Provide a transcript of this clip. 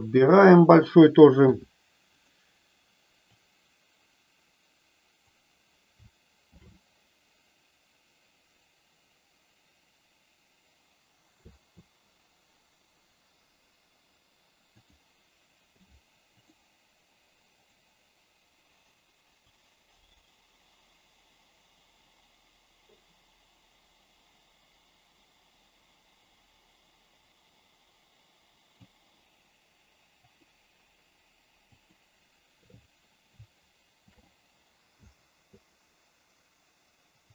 Убираем большой тоже.